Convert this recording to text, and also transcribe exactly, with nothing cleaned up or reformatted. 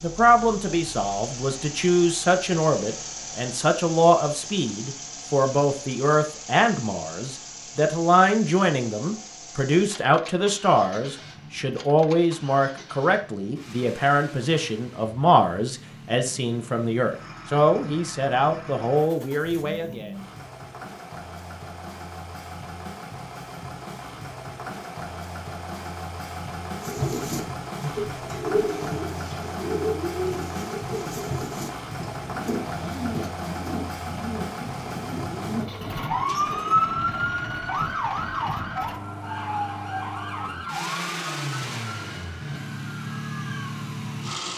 The problem to be solved was to choose such an orbit and such a law of speed for both the Earth and Mars that a line joining them, produced out to the stars, should always mark correctly the apparent position of Mars as seen from the Earth. So he set out the whole weary way again.